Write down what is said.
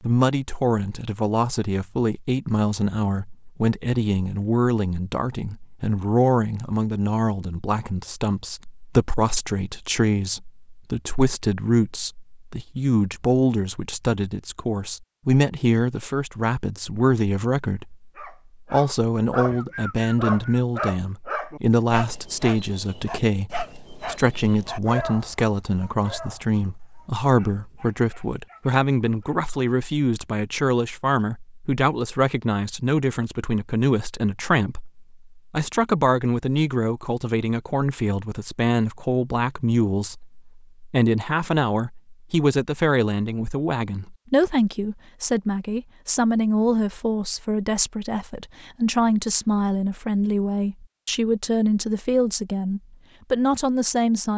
The muddy torrent, at a velocity of fully 8 miles an hour, went eddying and whirling and darting and roaring among the gnarled and blackened stumps, the prostrate trees, the twisted roots, the huge boulders which studded its course. We met here the first rapids worthy of record. Also an old abandoned mill dam, in the last stages of decay, stretching its whitened skeleton across the stream. A harbour for driftwood. For having been gruffly refused by a churlish farmer, who doubtless recognized no difference between a canoeist and a tramp, I struck a bargain with a Negro cultivating a cornfield with a span of coal-black mules, and in half an hour he was at the ferry landing with a wagon. "No, thank you," said Maggie, summoning all her force for a desperate effort and trying to smile in a friendly way. She would turn into the fields again, but not on the same side